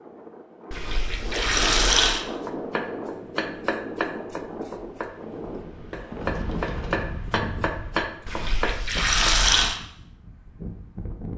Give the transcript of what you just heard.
(no speech)